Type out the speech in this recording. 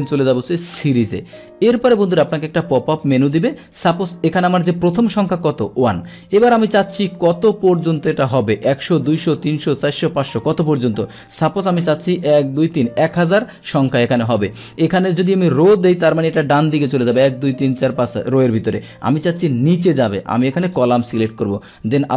চলে যাব হচ্ছে সিরিজে। এরপরে বন্ধুরা আপনাকে একটা পপআপ মেনু দিবে। সাপোজ এখানে আমার যে প্রথম সংখ্যা কত 1, এবার আমি চাচ্ছি কত পর্যন্ত এটা হবে 100 200 300 400 500 কত পর্যন্ত। সাপোজ আমি চাচ্ছি 1 2 3 1000 সংখ্যা এখানে হবে। এখানে যদি আমি রো দেই তার মানে এটা ডান দিকে চলে যাবে 1 2 3 4 5 রো এর ভিতরে। আমি চাচ্ছি নিচে যাবে, আমি এখানে কলাম সিলেক্ট করব। দেন